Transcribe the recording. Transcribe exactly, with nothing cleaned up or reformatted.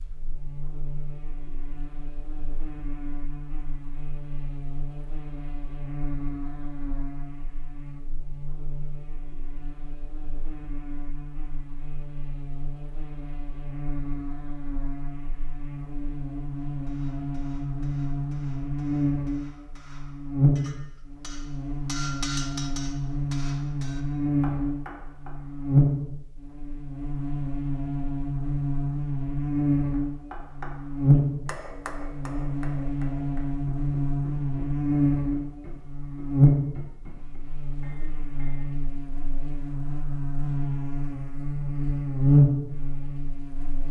(no speech)